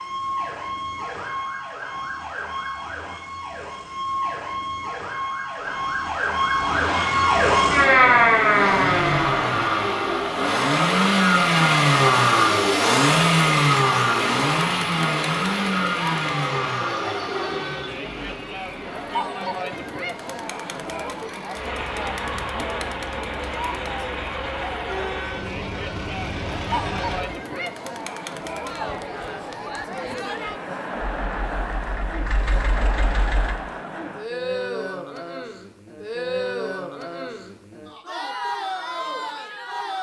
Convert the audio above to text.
(no speech)